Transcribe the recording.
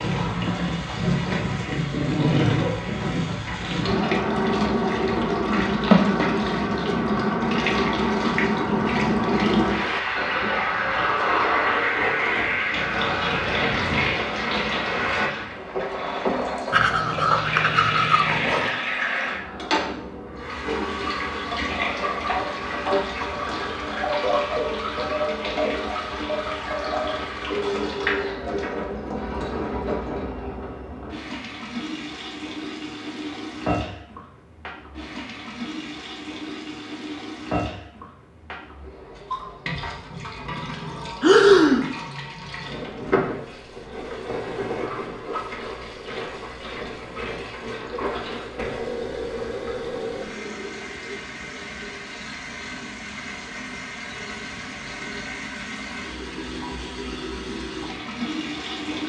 (no speech)